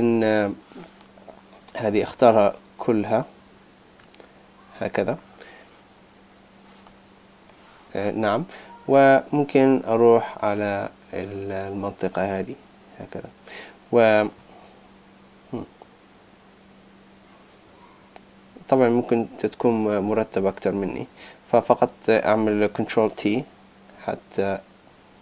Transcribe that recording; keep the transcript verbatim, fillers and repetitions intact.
إن هذه اختارها كلها هكذا. نعم، وممكن أروح على المنطقة هذه هكذا، و طبعا ممكن تكون مرتبة أكتر مني، ففقط أعمل كنترول تي حتى